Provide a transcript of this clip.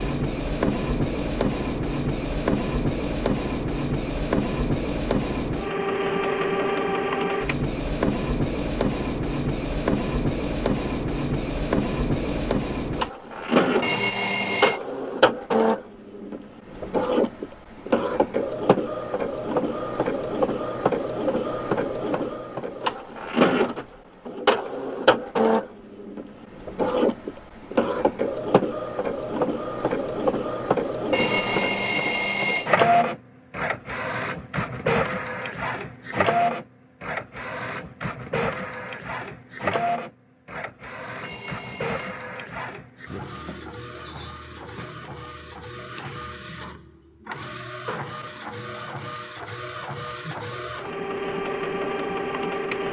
(no speech)